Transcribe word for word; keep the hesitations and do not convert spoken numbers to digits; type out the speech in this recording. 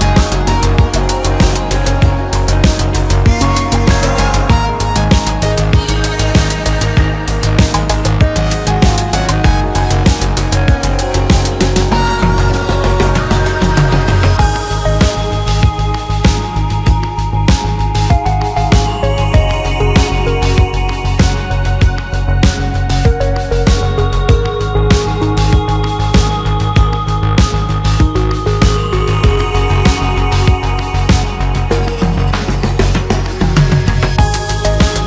(no speech)